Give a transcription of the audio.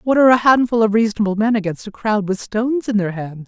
What are a handful of reasonable men against a crowd with stones in their hands?